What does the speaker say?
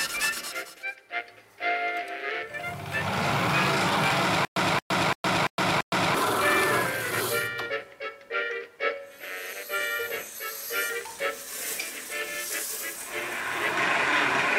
(no speech)